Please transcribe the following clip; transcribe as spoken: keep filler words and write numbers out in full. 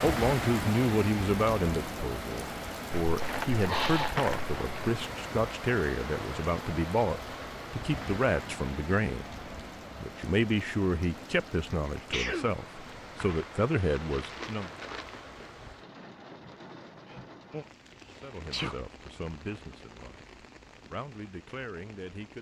Old Longtooth knew what he was about in the proposal, for he had heard talk of a brisk Scotch terrier that was about to be bought to keep the rats from the grain. But you may be sure he kept this knowledge to himself, so that Featherhead was no settle himself for some business advice, roundly declaring that he could